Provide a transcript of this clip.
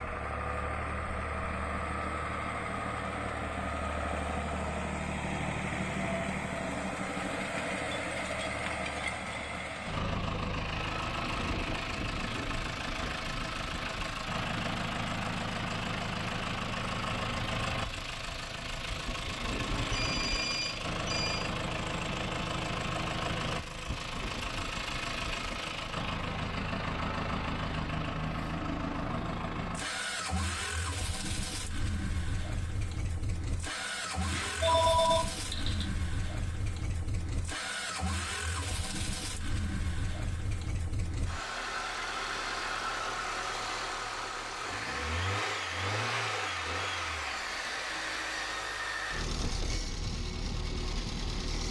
(no speech)